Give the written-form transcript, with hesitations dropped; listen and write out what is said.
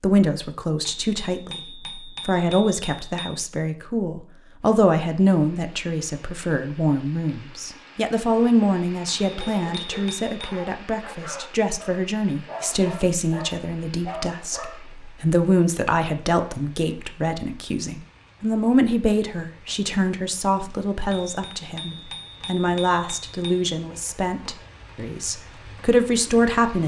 The windows were closed too tightly, for I had always kept the house very cool, although I had known that Teresa preferred warm rooms. Yet the following morning, as she had planned, Teresa appeared at breakfast, dressed for her journey. We stood facing each other in the deep dusk, and the wounds that I had dealt them gaped red and accusing. From the moment he bade her, she turned her soft little petals up to him, and my last delusion was spent. Could have restored happiness